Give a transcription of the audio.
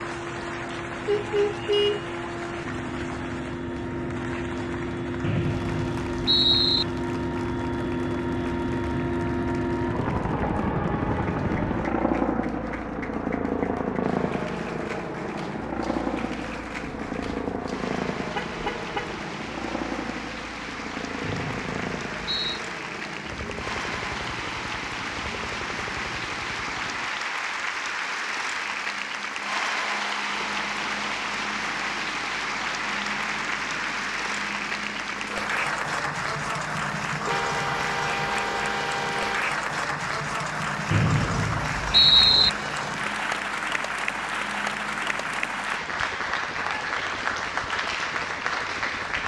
(no speech)